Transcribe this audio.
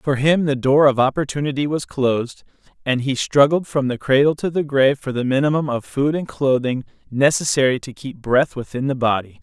For him the door of opportunity was closed, and he struggled from the cradle to the grave for the minimum of food and clothing necessary to keep breath within the body.